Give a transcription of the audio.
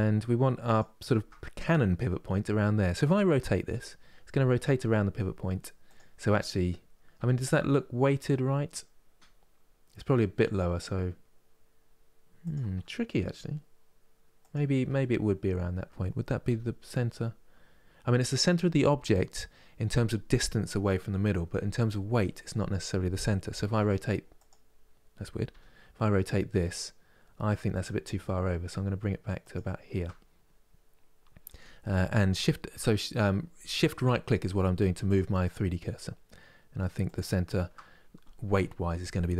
and we want our sort of Canon pivot point around there. So if I rotate this, it's going to rotate around the pivot point. So actually, I mean, does that look weighted right? It's probably a bit lower, so tricky actually. Maybe it would be around that point. Would that be the center? I mean, it's the center of the object in terms of distance away from the middle, but in terms of weight, it's not necessarily the center. So if I rotate, that's weird. If I rotate this, I think that's a bit too far over, so I'm going to bring it back to about here. And shift right click is what I'm doing to move my 3D cursor. And I think the center weight-wise is going to be